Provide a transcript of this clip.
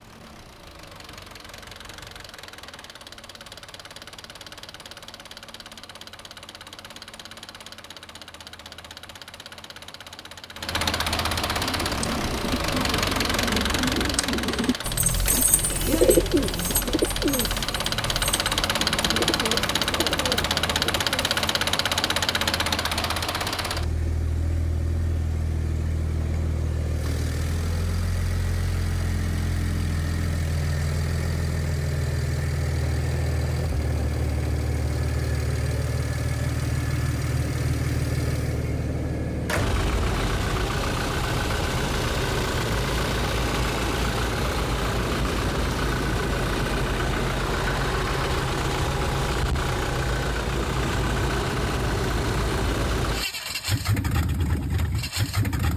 (no speech)